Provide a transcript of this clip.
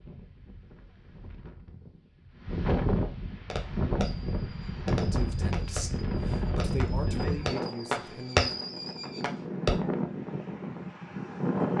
tenants, but they artfully made use of